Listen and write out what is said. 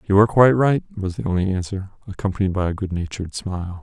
"You are quite right," was the only answer, accompanied by a good-natured smile.